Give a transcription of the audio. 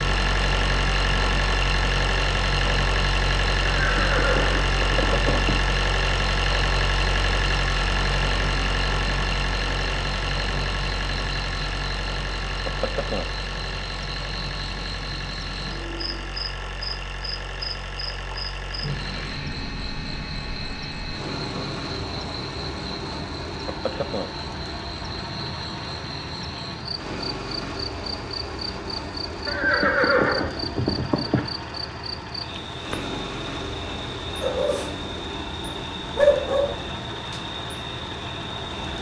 (no speech)